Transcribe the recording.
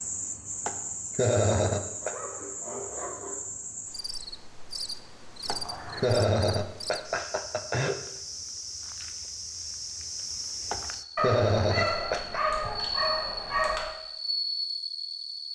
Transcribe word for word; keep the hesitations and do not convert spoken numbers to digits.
Ha ha ha.